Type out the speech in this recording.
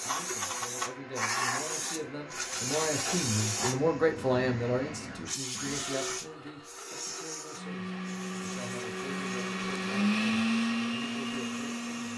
every day. The more I see of them, the more I esteem them, and the more grateful I am that our institution is giving us the opportunity to support their service.